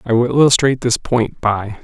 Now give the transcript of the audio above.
I will illustrate this point by